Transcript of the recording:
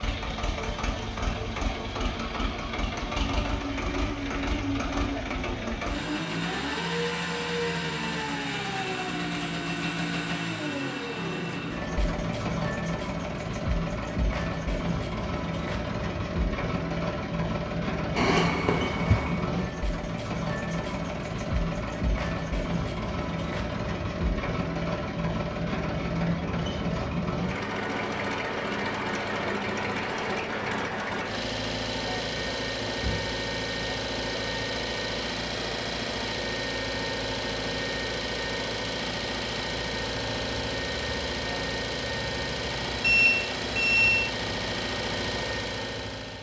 (no speech)